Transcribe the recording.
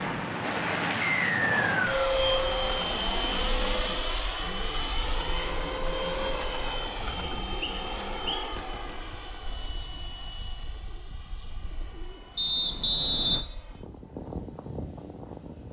(no speech)